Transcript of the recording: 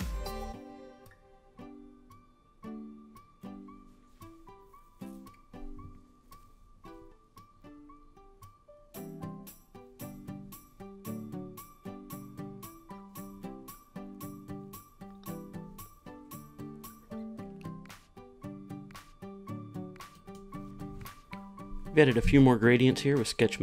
I've added a few more gradients here with Sketch